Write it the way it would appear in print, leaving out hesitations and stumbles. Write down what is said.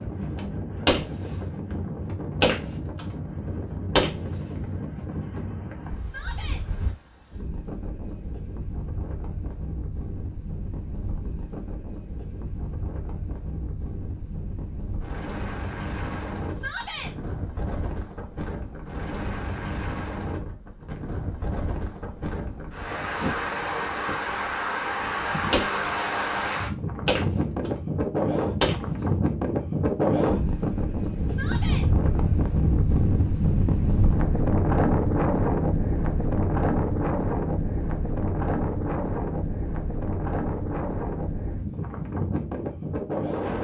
(no speech)